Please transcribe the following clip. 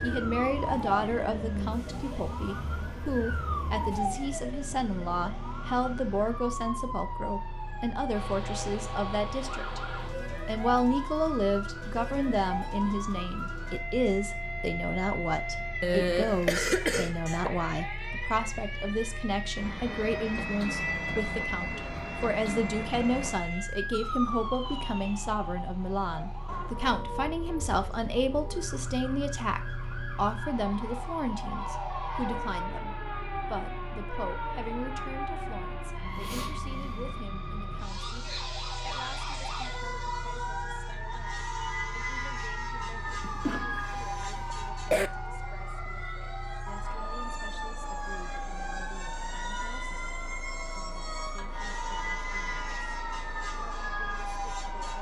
He had married a daughter of the Count di Poppi, who, at the decease of his son-in-law, held the Borgo San Sepolcro and other fortresses of that district, and while Niccolo lived, governed them in his name. It is, they know not what. It goes, they know not why. The prospect of this connection had great influence with the Count, for as the Duke had no sons, it gave him hope of becoming sovereign of Milan. The Count, finding himself unable to sustain the attack, offered them to the Florentines, who declined them. But the Pope, having returned to Florence, they interceded with him in the Count's favor. At last he was compelled to pray for his style, and even gained his own. The Australian specialists agreed that the malady was